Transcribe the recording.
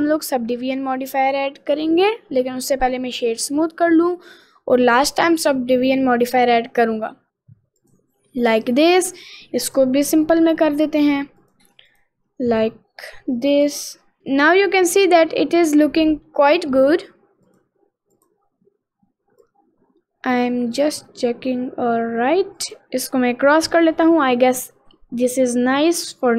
हम लोग sub division modifier add करेंगे, लेकिन उससे पहले मैं शेड स्मूथ कर लूँ और last time sub division modifier add करूँगा लाइक दिस। इसको भी सिंपल में कर देते हैं like this. Now you can see that it is looking quite good. I am just checking. Alright, इसको मैं क्रॉस कर लेता हूँ। I guess this is nice for